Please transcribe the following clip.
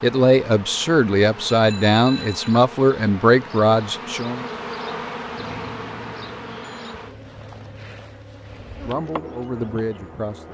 It lay absurdly upside down, its muffler and brake rods showing. Rumbled over the bridge across the